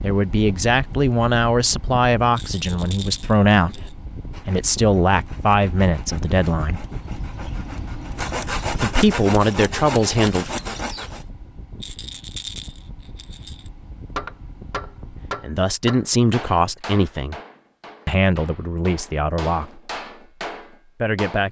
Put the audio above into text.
There would be exactly 1 hour's supply of oxygen when he was thrown out, and it still lacked 5 minutes of the deadline. The people wanted their troubles handled, and thus didn't seem to cost anything. A handle that would release the outer lock. Better get back